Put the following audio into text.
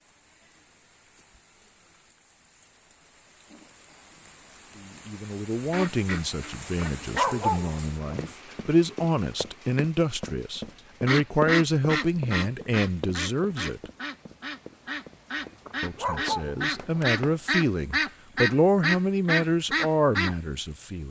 Even a little wanting in such advantages for getting on in life, but is honest and industrious, and requires a helping hand and deserves it. Spokesman says, a matter of feeling. But Lord, how many matters are matters of feeling?